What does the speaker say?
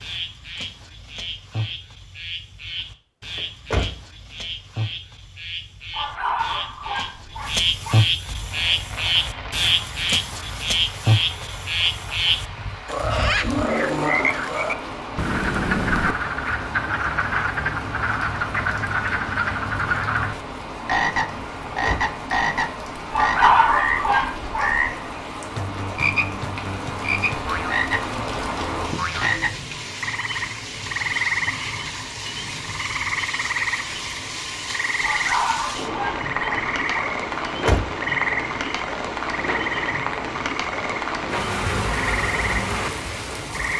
(no speech)